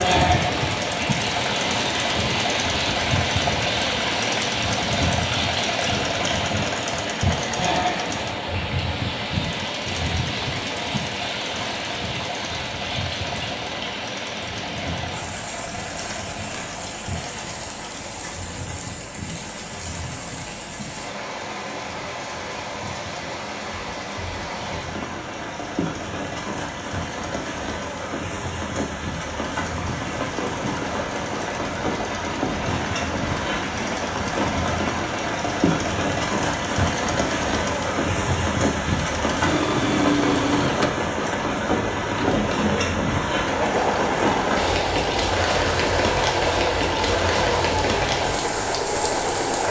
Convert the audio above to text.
(no speech)